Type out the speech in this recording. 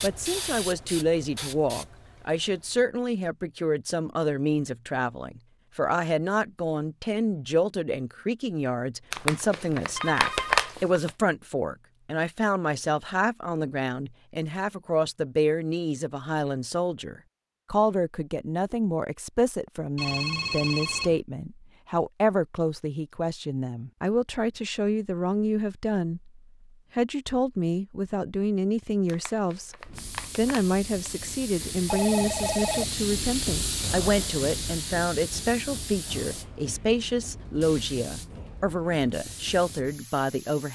But since I was too lazy to walk, I should certainly have procured some other means of traveling, for I had not gone 10 jolted and creaking yards when something had snapped. It was a front fork, and I found myself half on the ground and half across the bare knees of a Highland soldier. Calder could get nothing more explicit from them than this statement, however closely he questioned them. "I will try to show you the wrong you have done. Had you told me, without doing anything yourselves, then I might have succeeded in bringing Mrs. Mitchell to repentance." I went to it and found its special feature a spacious loggia, or veranda, sheltered by the overhang